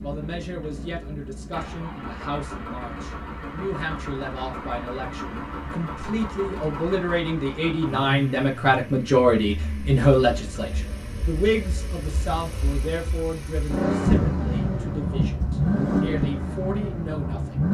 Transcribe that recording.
While the measure was yet under discussion in the House of March, New Hampshire led off by an election, completely obliterating the 89 Democratic majority in her legislature. The Whigs of the South were therefore driven precipitately to divisions. Nearly 40 know-nothings